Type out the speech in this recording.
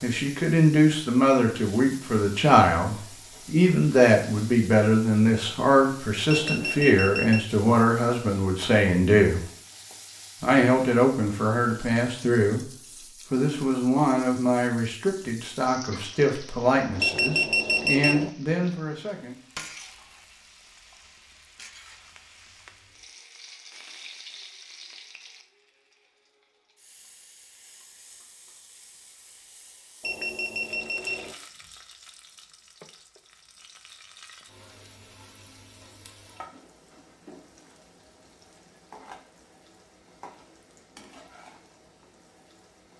If she could induce the mother to weep for the child, even that would be better than this hard, persistent fear as to what her husband would say and do. I held it open for her to pass through, for this was one of my restricted stock of stiff politenesses, and then for a second,